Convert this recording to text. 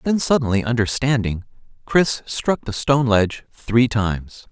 Then suddenly understanding, Chris struck the stone ledge 3 times.